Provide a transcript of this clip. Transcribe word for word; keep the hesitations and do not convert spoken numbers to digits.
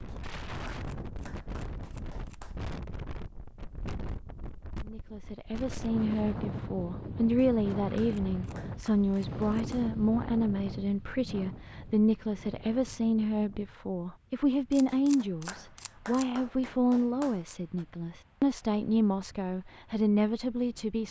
Nicholas had ever seen her before, and really that evening Sonia was brighter, more animated, and prettier than Nicholas had ever seen her before. "If we have been angels, why have we fallen lower?" said Nicholas. "On a estate near Moscow had inevitably to be